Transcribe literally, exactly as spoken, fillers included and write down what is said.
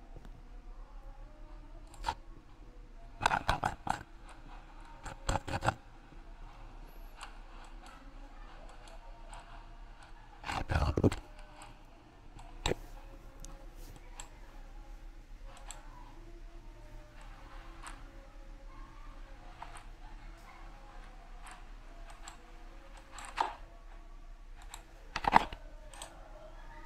(no speech)